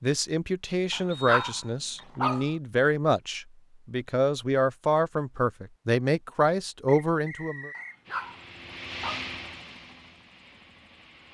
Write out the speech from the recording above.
This imputation of righteousness we need very much, because we are far from perfect. They make Christ over into a